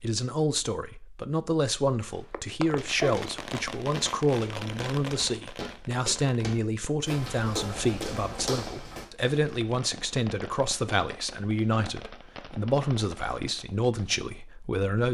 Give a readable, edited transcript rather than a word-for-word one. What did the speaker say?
It is an old story, but not the less wonderful, to hear of shells which were once crawling on the bottom of the sea, now standing nearly 14,000 feet above its level, evidently once extended across the valleys and reunited. In the bottoms of the valleys, in northern Chile, where there are no